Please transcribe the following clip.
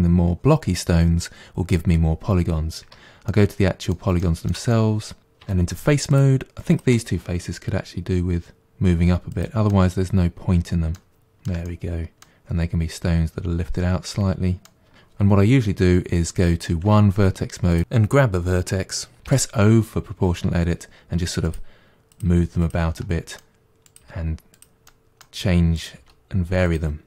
The more blocky stones will give me more polygons. I'll go to the actual polygons themselves and into face mode. I think these two faces could actually do with moving up a bit, otherwise there's no point in them. There we go. And they can be stones that are lifted out slightly. And what I usually do is go to one vertex mode and grab a vertex, press O for proportional edit, and just sort of move them about a bit and change and vary them.